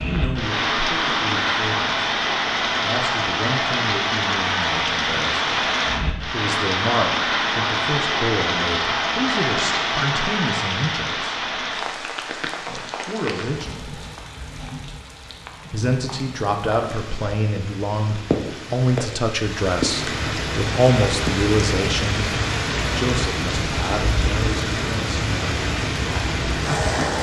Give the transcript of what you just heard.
His entity dropped out of her plane, and he longed only to touch her dress, with almost the realization Joseph must have had of Mary's appearance.